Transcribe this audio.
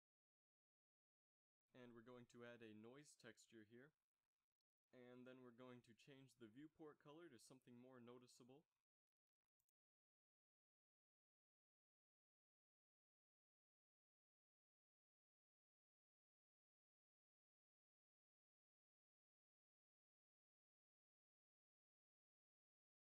And we're going to add a noise texture here. And then we're going to change the viewport color to something more noticeable.